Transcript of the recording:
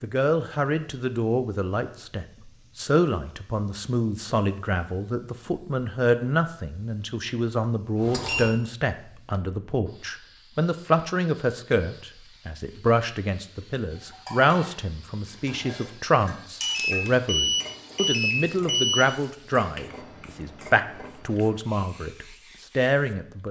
The girl hurried to the door with a light step, so light upon the smooth solid gravel that the footman heard nothing until she was on the broad stone step under the porch, when the fluttering of her skirt, as it brushed against the pillars, roused him from a species of trance or reverie. He stood in the middle of the gravelled drive, with his back towards Margaret, staring at the